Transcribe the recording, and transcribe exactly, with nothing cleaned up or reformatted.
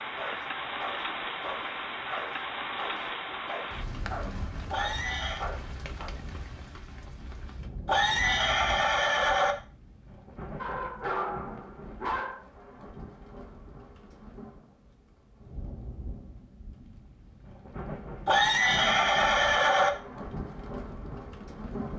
(no speech)